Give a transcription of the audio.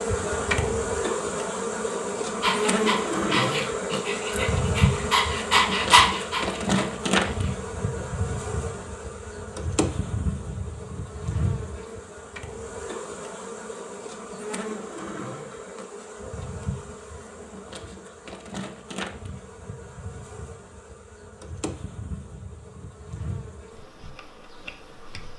(no speech)